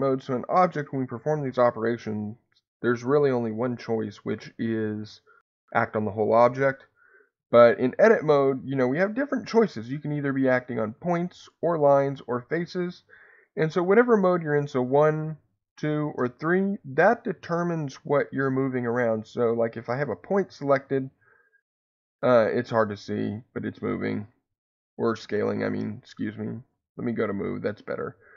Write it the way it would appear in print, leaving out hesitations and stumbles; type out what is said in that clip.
mode. So in object, when we perform these operations, there's really only one choice, which is act on the whole object. But in edit mode, we have different choices. You can either be acting on points or lines or faces. And so whatever mode you're in, so 1, 2, or 3, that determines what you're moving around. So like if I have a point selected, it's hard to see, but it's moving. Or scaling, excuse me. Let me go to move, that's better.